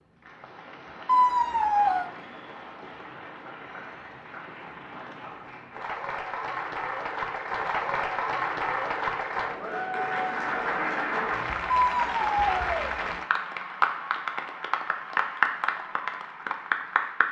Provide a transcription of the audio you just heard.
(no speech)